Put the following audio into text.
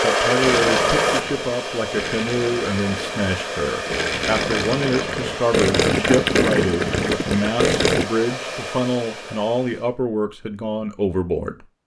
Prepare, pick the ship up like a canoe and then smash her. After running it to starboard, the ship righted, with the mast, the bridge, the funnel, and all the upper works had gone overboard.